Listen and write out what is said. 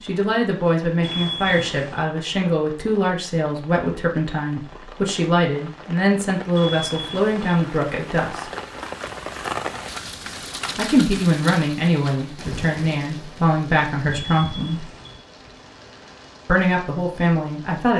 She delighted the boys by making a fire ship out of a shingle with 2 large sails wet with turpentine, which she lighted, and then sent the little vessel floating down the brook at dusk. "I can beat you in running, anyway," returned Nan, falling back on her strong point. "Burning up the whole family. I thought